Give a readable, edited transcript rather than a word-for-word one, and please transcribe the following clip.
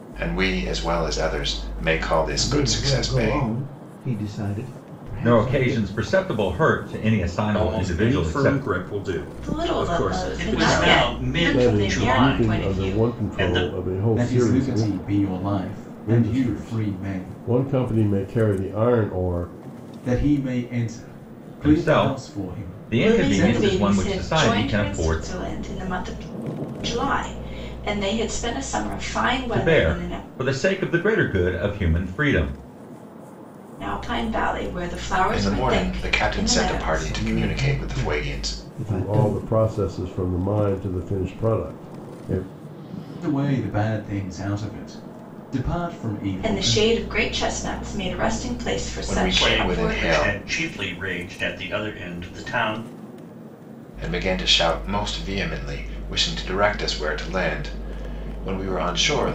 And we, as well as others, may call this Good Success Bay. He decided. No occasions perceptible hurt to any assignable individual except firm grip will do. The little of course, it is now mid-July, and the efficiency be your life, and you free man. One company may carry the iron ore that he may enter. Please announce for him. The inconvenience is one which society can afford to land in the month of July, and they had spent a summer of fine weather to bear for the sake of the greater good of human freedom. Alpine Valley, where the flowers were thick. In the morning, the captain sent a party to communicate with the Fuegians. Through all the processes from the mine to the finished product. The way the bad things out of it. Depart from evil. And the shade of great chestnuts made a resting place for such upward had chiefly raged at the other end of the town, and began to shout most vehemently, wishing to direct us where to land. When we were on shore,